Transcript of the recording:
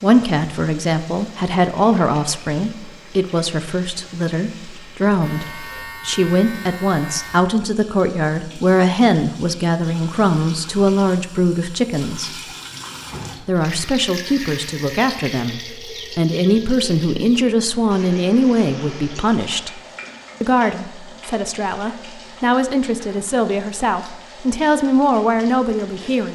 One cat, for example, had all her offspring, it was her first litter, drowned. She went at once out into the courtyard where a hen was gathering crumbs to a large brood of chickens. There are special keepers to look after them, and any person who injured a swan in any way would be punished. "The guard," said Estrella, now as interested as Sylvia herself, "and tells me more where nobody will be hearing.